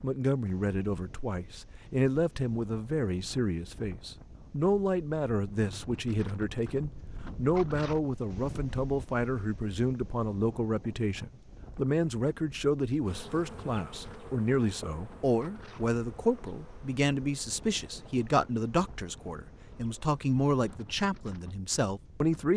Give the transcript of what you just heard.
Montgomery read it over twice, and it left him with a very serious face. No light matter this which he had undertaken. No battle with a rough-and-tumble fighter who presumed upon a local reputation. The man's record showed that he was first class, or nearly so. Or whether the corporal began to be suspicious he had gotten to the doctor's quarter and was talking more like the chaplain than himself. 23.